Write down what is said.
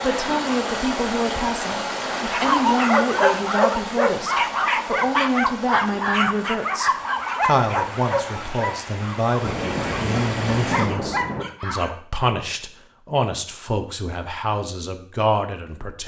But tell me of the people who are passing, if any one noteworthy thou beholdest, for only unto that my mind reverts. Childe at once repulsed and imbibed, remained motionless. Are punished honest folks who have houses of guarded and protected